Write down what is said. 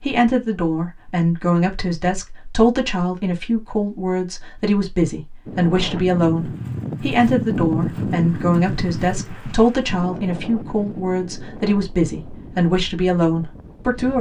He entered the door, and, going up to his desk, told the child in a few cold words that he was busy and wished to be alone. He entered the door, and, going up to his desk, told the child in a few cold words that he was busy and wished to be alone. Partout.